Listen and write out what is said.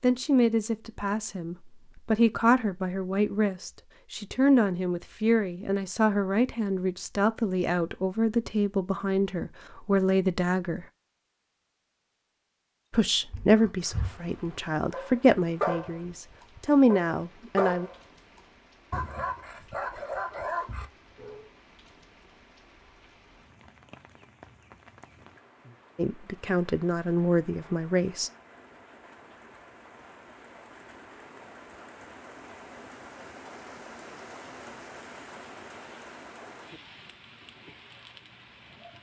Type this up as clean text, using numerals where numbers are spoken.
Then she made as if to pass him, but he caught her by her white wrist. She turned on him with fury, and I saw her right hand reach stealthily out over the table behind her, where lay the dagger. Push, never be so frightened, child. Forget my vagaries. Tell me now, and I... be counted not unworthy of my race.